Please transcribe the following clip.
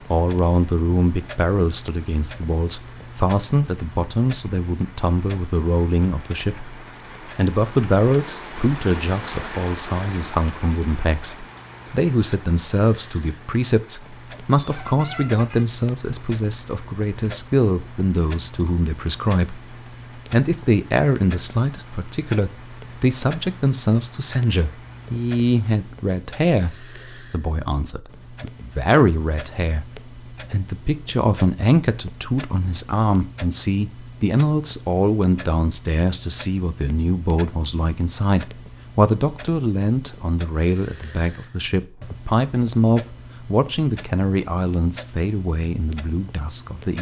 All around the room big barrels stood against the walls, fastened at the bottom so they wouldn't tumble with the rolling of the ship, and above the barrels pewter jugs of all sizes hung from wooden pegs. They who set themselves to give precepts must of course regard themselves as possessed of greater skill than those to whom they prescribe, and if they err in the slightest particular, they subject themselves to censure. "He had red hair," the boy answered. "Very red hair, and the picture of an anchor tattooed on his arm, and see, the animals all went downstairs to see what their new boat was like inside, while the doctor leaned on the rail at the back of the ship with a pipe in his mouth, watching the Canary Islands fade away in the blue dusk of the